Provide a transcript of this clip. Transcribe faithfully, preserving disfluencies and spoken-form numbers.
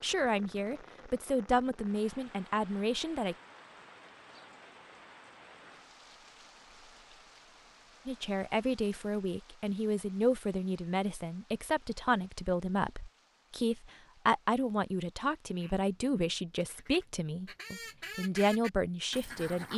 Sure, I'm here, but so dumb with amazement and admiration that I... in a chair every day for a week, and he was in no further need of medicine, except a tonic to build him up. Keith, I, I don't want you to talk to me, but I do wish you'd just speak to me. And Daniel Burton shifted and